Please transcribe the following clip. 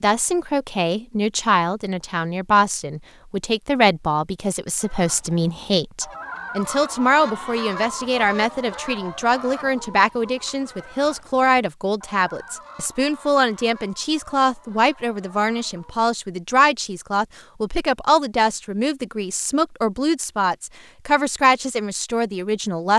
Thus, in croquet, no child in a town near Boston would take the red ball because it was supposed to mean hate. Until tomorrow, before you investigate our method of treating drug, liquor, and tobacco addictions with Hill's Chloride of Gold tablets. A spoonful on a dampened cheesecloth, wiped over the varnish, and polished with a dry cheesecloth will pick up all the dust, remove the grease, smoked or blued spots, cover scratches, and restore the original luster.